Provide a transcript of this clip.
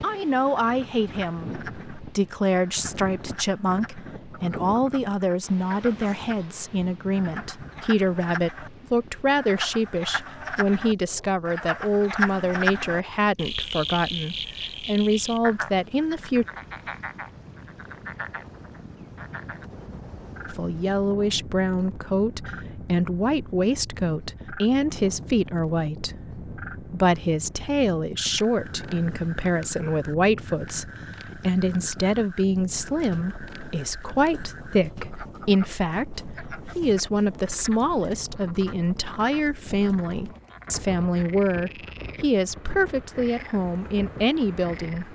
"I know I hate him," declared Striped Chipmunk, and all the others nodded their heads in agreement. Peter Rabbit looked rather sheepish when he discovered that Old Mother Nature hadn't forgotten, and resolved that in the future yellowish-brown coat and white waistcoat, and his feet are white. But his tail is short in comparison with Whitefoot's, and instead of being slim, is quite thick. In fact, he is one of the smallest of the entire family. His family were. He is perfectly at home in any building